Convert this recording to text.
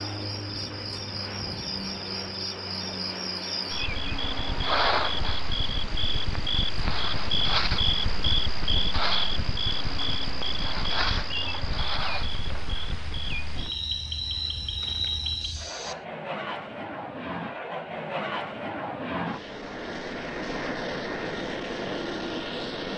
(no speech)